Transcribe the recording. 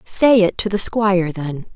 Say it to the squire, then.